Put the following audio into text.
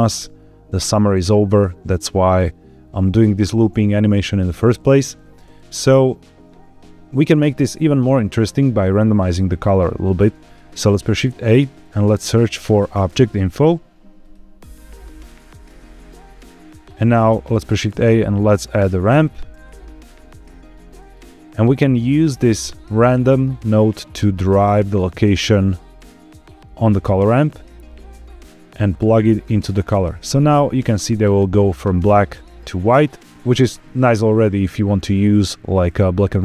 The summer is over, that's why I'm doing this looping animation in the first place. So we can make this even more interesting by randomizing the color a little bit. So let's press Shift A and let's search for object info. And now let's press Shift A and let's add a ramp. And we can use this random node to derive the location on the color ramp and plug it into the color. So now you can see they will go from black to white, which is nice already if you want to use like a black and